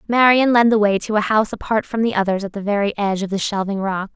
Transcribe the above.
Marion led the way to a house apart from the others at the very edge of the shelving rock.